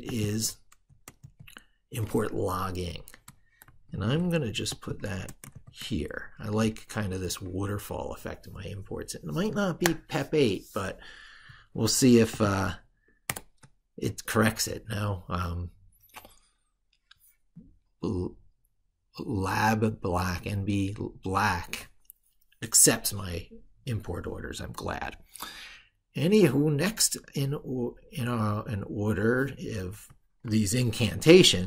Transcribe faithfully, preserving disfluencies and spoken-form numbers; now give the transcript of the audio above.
is import logging. And I'm going to just put that here. I like kind of this waterfall effect in my imports. It might not be P E P eight, but we'll see if uh, it corrects it now. Um, Lab Black, N B Black accepts my import orders. I'm glad. Anywho, next in in, uh, in order of these incantations.